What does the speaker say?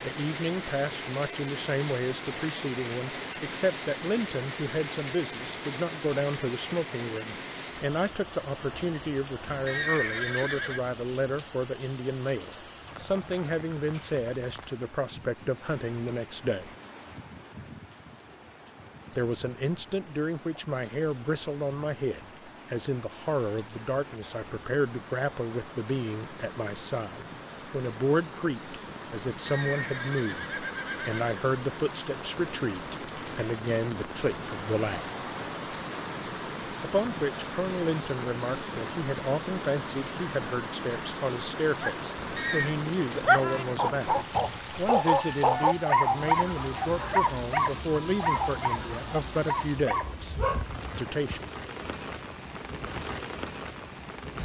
The evening passed much in the same way as the preceding one, except that Linton, who had some business, did not go down to the smoking room, and I took the opportunity of retiring early in order to write a letter for the Indian mail, something having been said as to the prospect of hunting the next day. There was an instant during which my hair bristled on my head, as in the horror of the darkness I prepared to grapple with the being at my side, when a board creaked as if someone had moved, and I heard the footsteps retreat, and again the click of the latch. Upon which Colonel Linton remarked that he had often fancied he had heard steps on his staircase, when he knew that no one was about. One visit indeed I had made in the New Yorkshire home before leaving for India of but a few days. Vegetation.